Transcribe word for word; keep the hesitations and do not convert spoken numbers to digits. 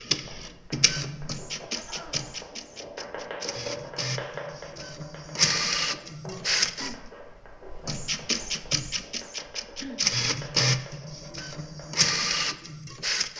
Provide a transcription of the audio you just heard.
(no speech)